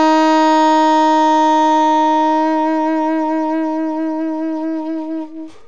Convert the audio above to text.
(no speech)